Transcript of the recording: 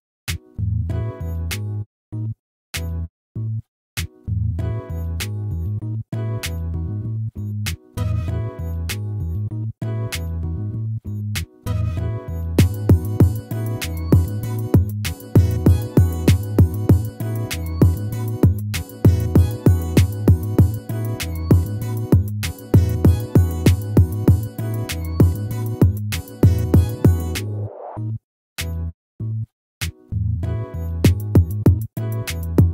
(no speech)